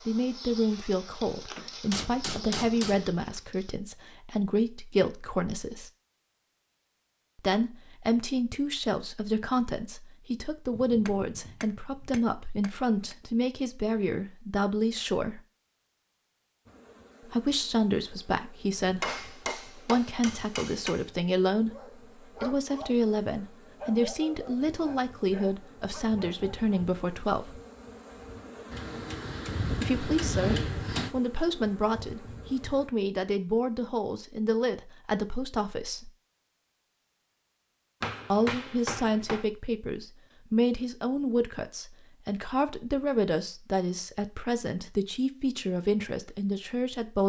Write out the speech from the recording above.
They made the room feel cold, in spite of the heavy red damask curtains and great gilt cornices. Then, emptying 2 shelves of their contents, he took the wooden boards and propped them up in front to make his barrier doubly sure. "I wish Saunders was back," he said. "One can't tackle this sort of thing alone." It was after 11, and there seemed little likelihood of Saunders returning before 12. "If you please, sir, when the postman brought it, he told me that they'd bored the holes in the lid at the post office." All his scientific papers, made his own woodcuts, and carved the reredos that is at present the chief feature of interest in the church at Bowling